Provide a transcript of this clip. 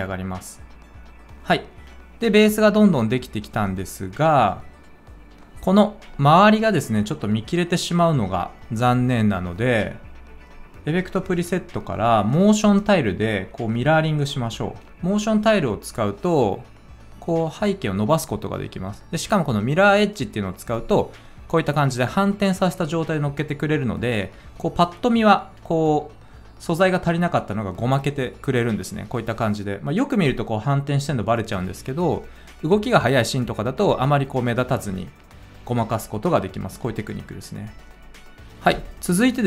上がります。はい。で、ベースがどんどんできてきたんですが、この周りがですね、ちょっと見切れてしまうのが残念なので、エフェクトプリセットからモーションタイルでこうミラーリングしましょう。モーションタイルを使うと、こう背景を伸ばすことができます。で、しかもこのミラーエッジっていうのを使うと、こういった感じで反転させた状態で乗っけてくれるので、こうパッと見はこう素材が足りなかったのがごまけてくれるんですね。こういった感じで。よく見るとこう反転してるのバレちゃうんですけど、動きが速いシーンとかだとあまりこう目立たずにごまかすことができます。こういうテクニックですね。はい。続いて